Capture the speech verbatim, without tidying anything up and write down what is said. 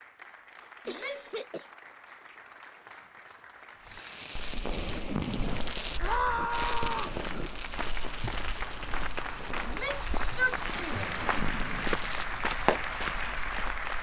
(no speech)